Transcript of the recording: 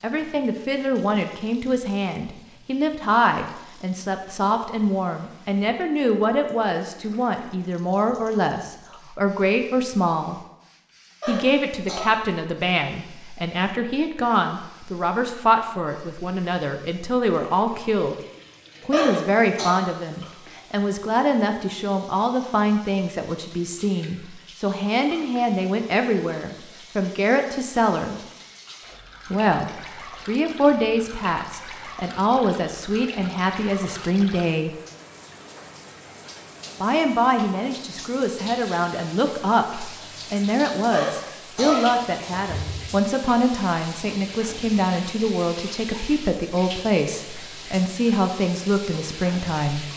Everything the fiddler wanted came to his hand. He lived high, and slept soft and warm, and never knew what it was to want either more or less, or great or small. He gave it to the captain of the band, and after he had gone, the robbers fought for it with one another until they were all killed. Queen was very fond of him, and was glad enough to show him all the fine things that were to be seen, so hand in hand they went everywhere, from garret to cellar. Well, 3 or 4 days passed, and all was as sweet and happy as a spring day. By and by he managed to screw his head around and look up, and there it was, ill luck that had him. Once upon a time St. Nicholas came down into the world to take a peep at the old place, and see how things looked in the springtime.